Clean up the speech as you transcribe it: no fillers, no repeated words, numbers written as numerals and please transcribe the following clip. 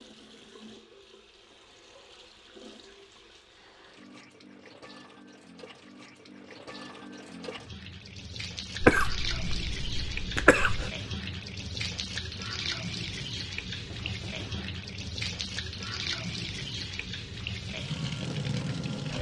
(no speech)